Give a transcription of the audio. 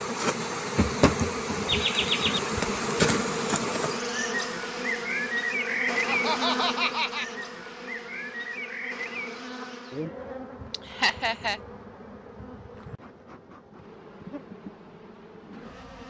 (no speech)